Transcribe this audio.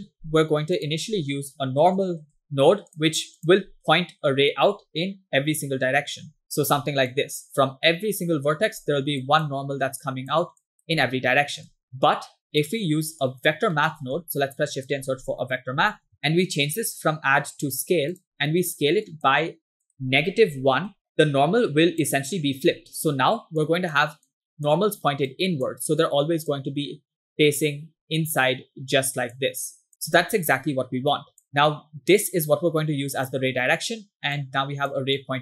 we're going to initially use a normal node, which will point a ray out in every single direction. So something like this. From every single vertex, there will be one normal that's coming out in every direction. But if we use a vector math node, so let's press Shift and search for a vector math, and we change this from add to scale, and we scale it by -1, the normal will essentially be flipped. So now we're going to have normals pointed inward. So they're always going to be facing inside just like this. So that's exactly what we want. Now, this is what we're going to use as the ray direction. And now we have a ray point